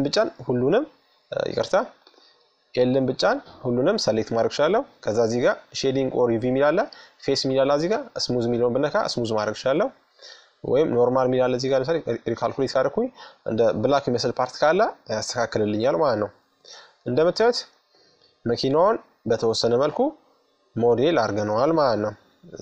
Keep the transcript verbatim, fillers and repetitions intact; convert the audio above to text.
ብቻን ሁሉንም ይቅርታ የለም ብቻን ሁሉንም ሰሌክት ማድረግ ይችላልው ከዛ እዚህ ጋር ሼዲንግ ኦር ዩቪ ሚላላ ፌስ ሚላላ እዚህ ጋር ስሙዝ ሚለውን በነካ ስሙዝ ማድረግ ይችላልው ወይም ኖርማል ሚላላ እዚህ ጋር ለምሳሌ ሪካልኩሌት አድርኩኝ እንደ ብላክ የሚመስል ፓርት ካለ ያስተካክልልኛል ማለት ነው እንደምታዩት መኪናውን በተወሰነ መልኩ ሞዴል አድርገናል ማለት ነው